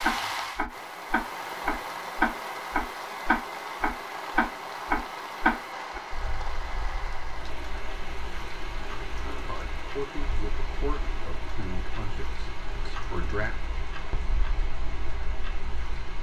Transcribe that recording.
With the Court of Human Conscience for draft